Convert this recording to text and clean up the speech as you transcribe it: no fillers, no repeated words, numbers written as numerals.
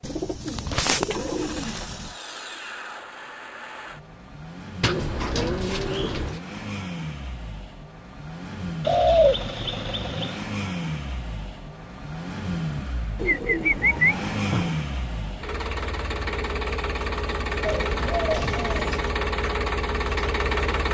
(no speech)